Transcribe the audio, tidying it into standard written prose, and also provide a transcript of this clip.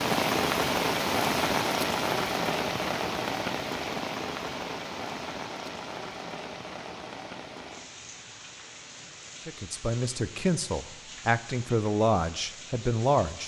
Tickets by Mr. Kinsel, acting for the lodge, had been large.